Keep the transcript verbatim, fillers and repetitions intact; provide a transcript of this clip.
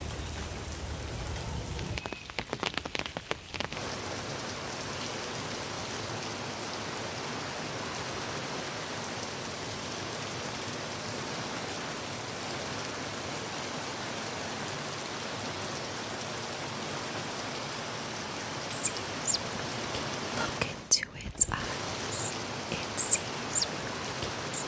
Look into its eyes. It sees what we can see.